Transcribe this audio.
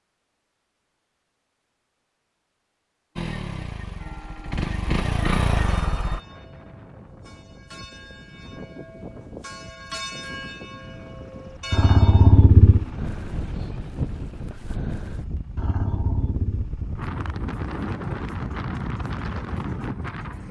(no speech)